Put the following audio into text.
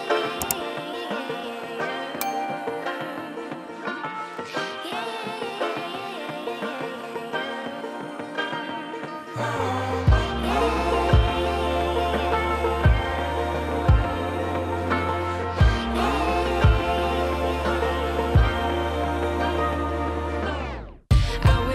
(no speech)